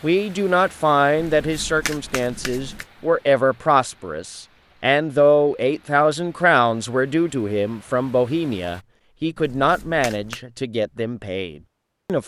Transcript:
we do not find that his circumstances were ever prosperous, and though 8,000 crowns were due to him from Bohemia, he could not manage to get them paid.